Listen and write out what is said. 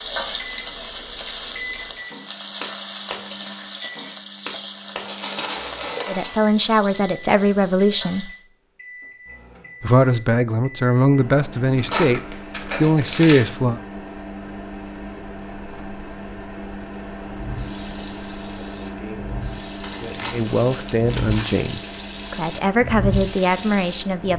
That fell in showers at its every revolution. Nevada's bag limits are among the best of any state. The only serious flaw. May well stand unchanged. Craig ever coveted the admiration of the